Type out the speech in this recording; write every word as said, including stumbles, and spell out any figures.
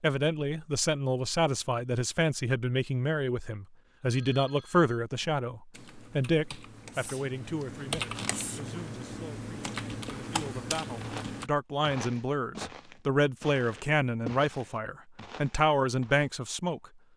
Evidently, the sentinel was satisfied that his fancy had been making merry with him, as he did not look further at the shadow, and Dick, after waiting two or three minutes, resumed his slow creep to the field of battle. Dark lines and blurs, the red flare of cannon and rifle fire, and towers and banks of smoke,